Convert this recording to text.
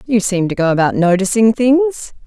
You seem to go about noticing things.